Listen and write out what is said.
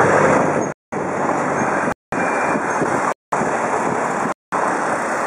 (no speech)